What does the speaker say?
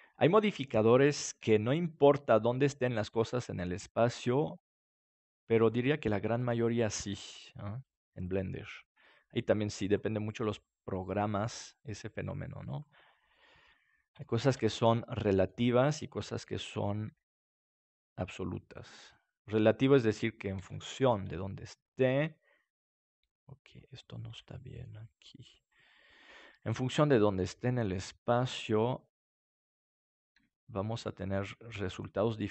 Hay modificadores que no importa dónde estén las cosas en el espacio, pero diría que la gran mayoría sí, ¿no? En Blender. Y también sí, depende mucho de los programas, ese fenómeno, ¿no? Hay cosas que son relativas y cosas que son absolutas. Relativo es decir que en función de dónde esté. Ok, esto no está bien aquí. En función de dónde esté en el espacio, vamos a tener resultados diferentes.